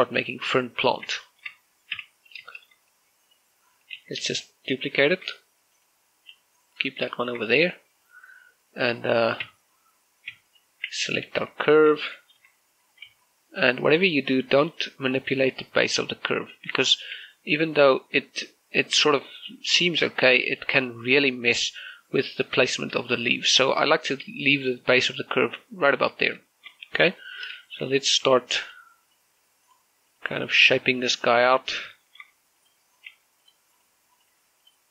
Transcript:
start making front plant. Let's just duplicate it. Keep that one over there. And select our curve. And whatever you do, don't manipulate the base of the curve, because even though it sort of seems okay, it can really mess with the placement of the leaves. So I like to leave the base of the curve right about there. Okay, so let's start kind of shaping this guy out.